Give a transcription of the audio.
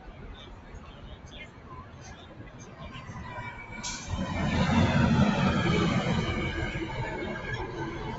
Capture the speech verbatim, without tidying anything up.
(no speech)